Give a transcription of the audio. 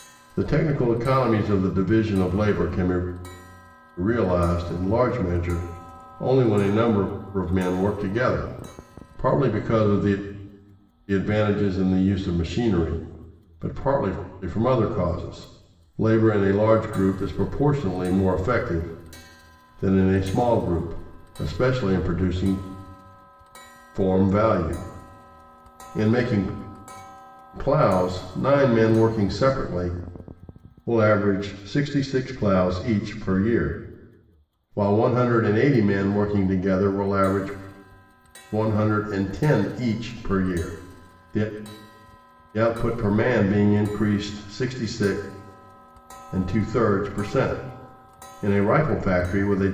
The technical economies of the division of labor can be realized in large measure only when a number of men work together, partly because of the advantages in the use of machinery, but partly from other causes. Labor in a large group is proportionally more effective than in a small group, especially in producing form value. In making plows, 9 men working separately will average 66 plows each per year, while 180 men working together will average 110 each per year. The output per man being increased 66 2/3%. In a rifle factory with a